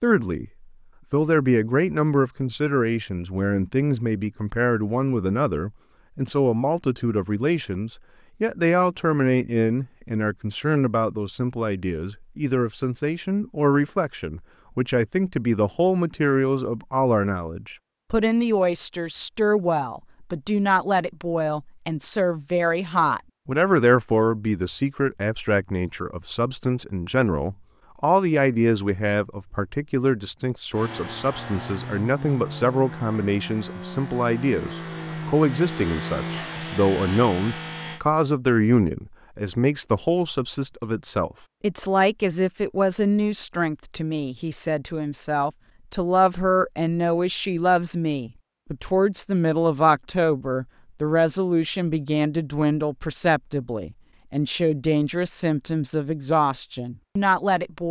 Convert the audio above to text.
Thirdly, though there be a great number of considerations wherein things may be compared one with another, and so a multitude of relations, yet they all terminate in, and are concerned about those simple ideas, either of sensation or reflection, which I think to be the whole materials of all our knowledge. Put in the oysters, stir well, but do not let it boil, and serve very hot. Whatever therefore be the secret abstract nature of substance in general, all the ideas we have of particular distinct sorts of substances are nothing but several combinations of simple ideas, coexisting in such, though unknown, cause of their union, as makes the whole subsist of itself. It's like as if it was a new strength to me, he said to himself, to love her and know as she loves me. But towards the middle of October, the resolution began to dwindle perceptibly, and showed dangerous symptoms of exhaustion. Do not let it boil.